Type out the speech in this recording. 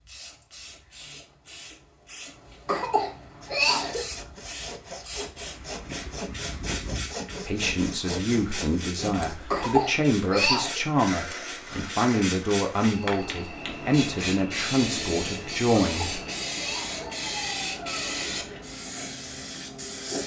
Patience of youth and desire, to the chamber of his charmer, and finding the door unbolted, entered in a transport of joy.